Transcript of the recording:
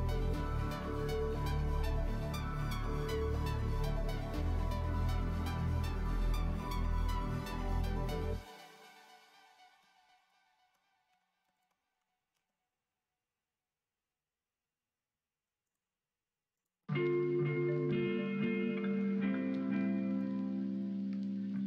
(no speech)